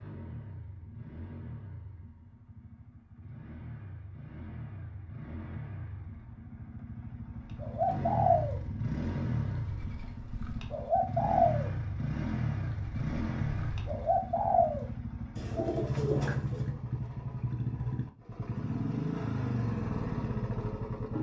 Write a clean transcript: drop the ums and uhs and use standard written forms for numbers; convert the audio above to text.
(no speech)